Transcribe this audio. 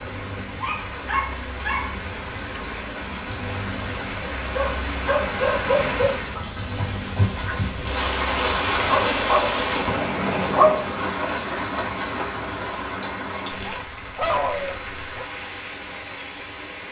(no speech)